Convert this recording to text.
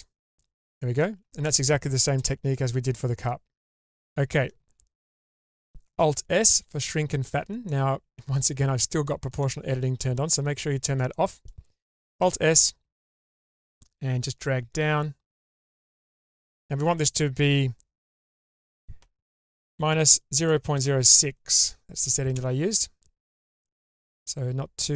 There we go. And that's exactly the same technique as we did for the cup. Okay. Alt-S for shrink and fatten. Now, once again, I've still got proportional editing turned on, so make sure you turn that off. Alt-S, and just drag down. And we want this to be minus 0.06. That's the setting that I used. So not too